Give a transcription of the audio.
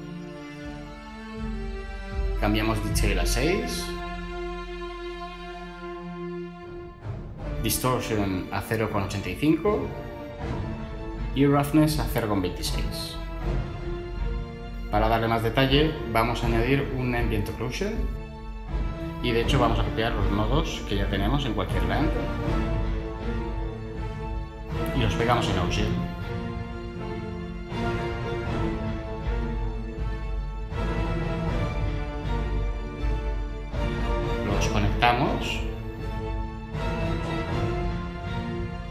Cambiamos Detail a 6. Distortion a 0,85 y Roughness a 0,26. Para darle más detalle vamos a añadir un Ambient Occlusion y de hecho vamos a copiar los nodos que ya tenemos en cualquier land y los pegamos en Ocean. Los conectamos